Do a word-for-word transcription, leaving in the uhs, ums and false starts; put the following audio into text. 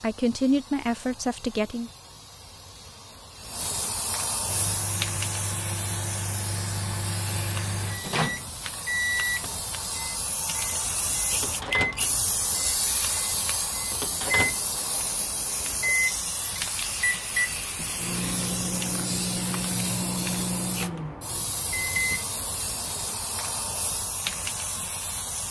I continued my efforts after getting